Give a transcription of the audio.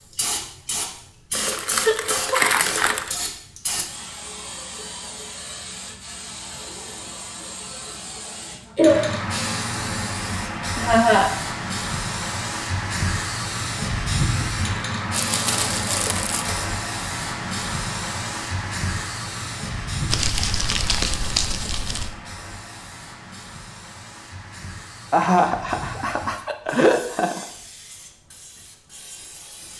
(no speech)